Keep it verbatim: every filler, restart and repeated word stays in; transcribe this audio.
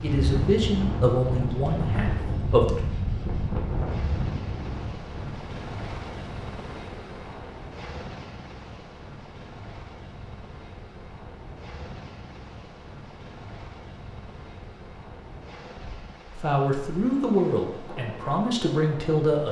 It is a vision of only one half of the If I were through the world and promised to bring Tilda a